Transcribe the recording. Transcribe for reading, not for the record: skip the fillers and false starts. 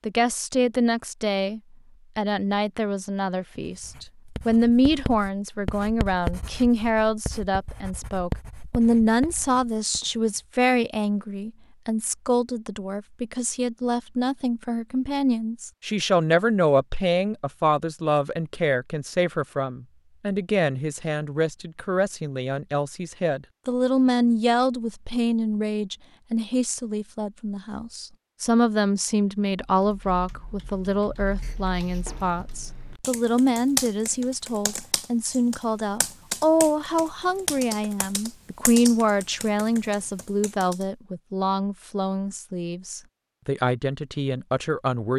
The guests stayed the next day, and at night there was another feast. When the mead horns were going around, King Harold stood up and spoke. When the nun saw this, she was very angry and scolded the dwarf because he had left nothing for her companions. She shall never know a pang a father's love and care can save her from. And again his hand rested caressingly on Elsie's head. The little men yelled with pain and rage and hastily fled from the house. Some of them seemed made all of rock, with the little earth lying in spots. The little man did as he was told, and soon called out, "Oh, how hungry I am!" The queen wore a trailing dress of blue velvet with long flowing sleeves. The identity and utter unworthiness